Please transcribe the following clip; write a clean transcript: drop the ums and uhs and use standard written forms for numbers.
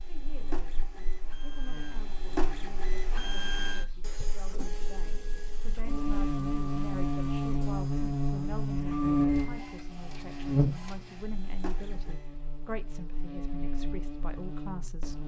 Behaviors. Here's another angle. The consequences we keep relevant today. The benchmark uses narrative short while stints when Melbourne had rated high personal attractions and most winning amiability. Great sympathy has been expressed by all classes.